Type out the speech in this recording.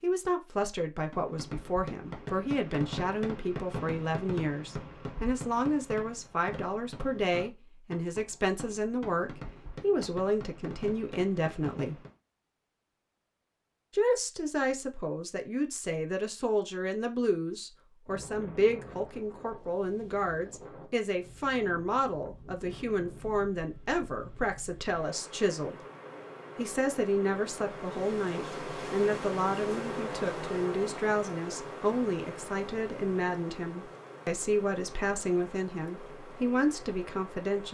He was not flustered by what was before him, for he had been shadowing people for 11 years, and as long as there was $5 per day and his expenses in the work, he was willing to continue indefinitely. Just as I suppose that you'd say that a soldier in the Blues, or some big hulking corporal in the Guards, is a finer model of the human form than ever Praxiteles chiseled. He says that he never slept the whole night, and that the laudanum he took to induce drowsiness only excited and maddened him. I see what is passing within him. He wants to be confidential.